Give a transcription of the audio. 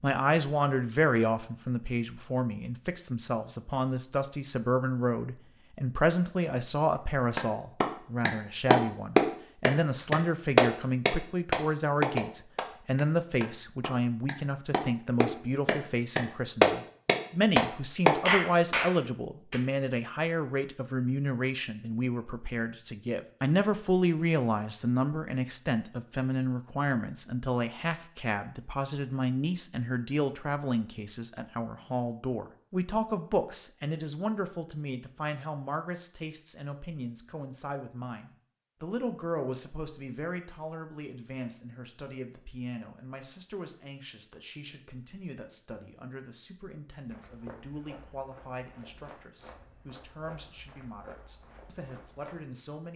My eyes wandered very often from the page before me and fixed themselves upon this dusty suburban road, and presently I saw a parasol, rather a shabby one, and then a slender figure coming quickly towards our gate, and then the face which I am weak enough to think the most beautiful face in Christendom. Many who seemed otherwise eligible demanded a higher rate of remuneration than we were prepared to give. I never fully realized the number and extent of feminine requirements until a hack cab deposited my niece and her deal traveling cases at our hall door. We talk of books, and it is wonderful to me to find how Margaret's tastes and opinions coincide with mine. The little girl was supposed to be very tolerably advanced in her study of the piano, and my sister was anxious that she should continue that study under the superintendence of a duly qualified instructress, whose terms should be moderate. That had fluttered in so many